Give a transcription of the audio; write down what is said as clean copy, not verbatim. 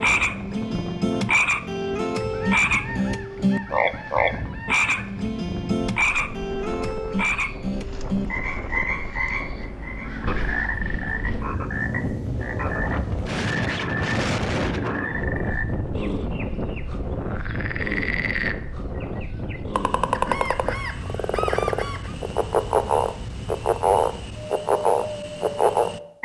(no speech)